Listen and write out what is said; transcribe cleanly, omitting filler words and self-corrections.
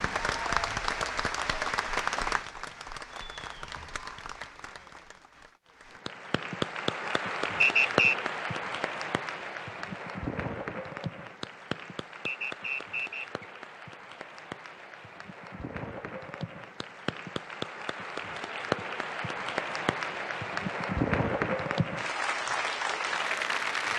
(no speech)